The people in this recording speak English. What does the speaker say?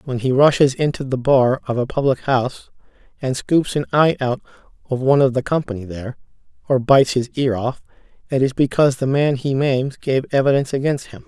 when he rushes into the bar of a public house and scoops an eye out of one of the company there, or bites his ear off, it is because the man he maims gave evidence against him.